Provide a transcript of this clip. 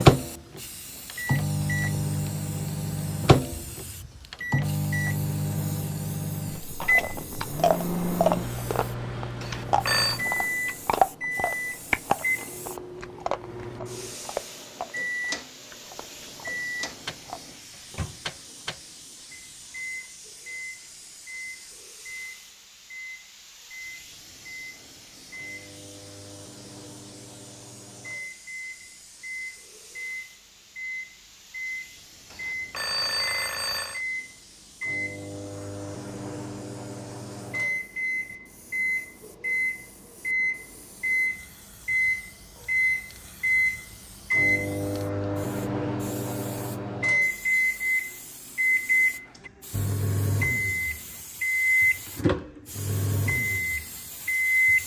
(no speech)